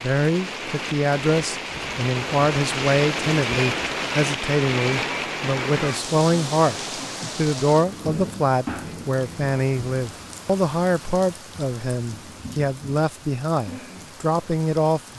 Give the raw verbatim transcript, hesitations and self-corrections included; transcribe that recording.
Mary took the address and inquired his way timidly, hesitatingly, but with a swelling heart, to the door of the flat where Fanny lived. All the higher part of him he had left behind, dropping it off